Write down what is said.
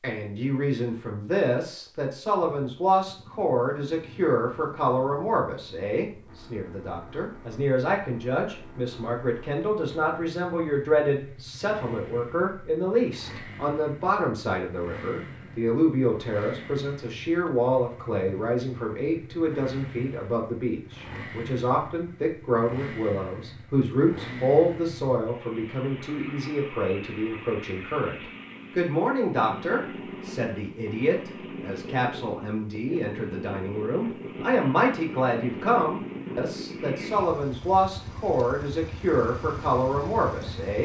And ye reason from this that Sullivan's lost cord is a cure for cholera morbus, eh?" sneered the doctor. "As near as I can judge, Miss Margaret Kendall does not resemble your dreaded 'settlement worker' in the least." On the bottom side of the river, the alluvial terrace presents a sheer wall of clay rising from 8 to a dozen feet above the beach, which is often thick grown with willows, whose roots hold the soil from becoming too easy a prey to the encroaching current. "Good morning, Doctor," said the Idiot, as Capsule, M.D., entered the dining room. "I am mighty glad you've come. That Sullivan's lost cord is a cure for cholera morbus, eh?"